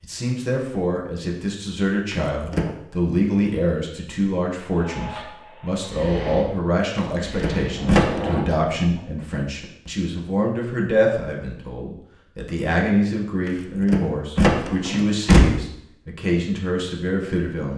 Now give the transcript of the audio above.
It seems therefore as if this deserted child, though legally heiress to 2 large fortunes, must owe all her rational expectations to adoption and friendship. She was informed of her death, I have been told, that the agonies of grief and remorse which she was seized occasioned her a severe fit of illness.